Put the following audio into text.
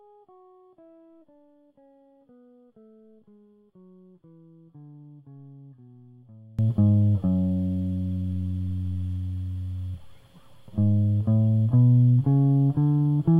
(no speech)